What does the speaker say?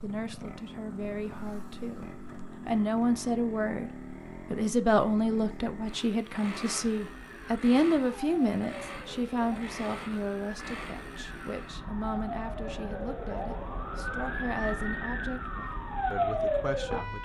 The nurse looked at her very hard too, and no one said a word, but Isabel only looked at what she had come to see. At the end of a few minutes, she found herself near a rustic bench, which, a moment after she had looked at it, struck her as an object with a question which